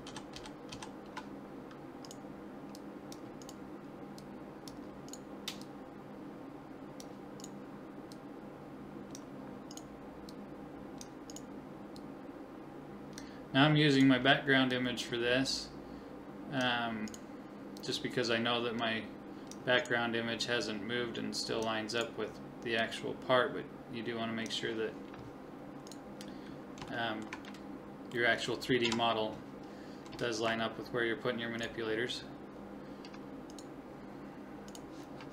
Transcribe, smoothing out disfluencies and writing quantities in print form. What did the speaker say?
Now I'm using my background image for this, just because I know that my background image hasn't moved and still lines up with the actual part, but you do want to make sure that your actual 3D model does line up with where you're putting your manipulators.